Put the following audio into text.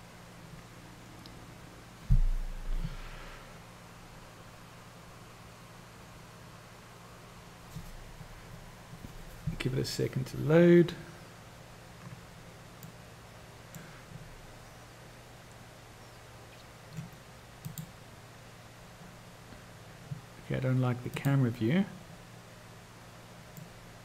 Give it a second to load. Okay, I don't like the camera view.